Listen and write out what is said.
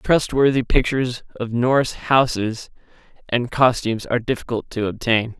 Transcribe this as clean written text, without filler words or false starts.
Trustworthy pictures of Norse houses and costumes are difficult to obtain.